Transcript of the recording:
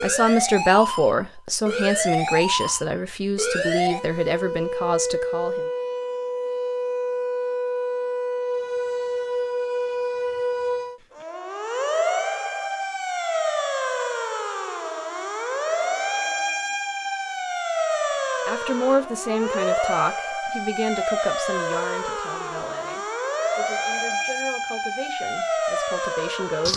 I saw Mr. Balfour, so handsome and gracious that I refused to believe there had ever been cause to call him. After more of the same kind of talk, he began to cook up some yarn to tell the valet, which is under general cultivation, as cultivation goes